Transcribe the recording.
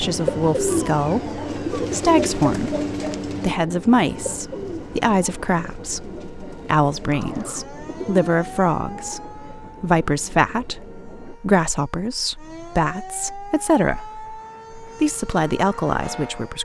of wolf's skull, stag's horn, the heads of mice, the eyes of crabs, owl's brains, liver of frogs, viper's fat, grasshoppers, bats, etc. These supplied the alkalis which were prescribed.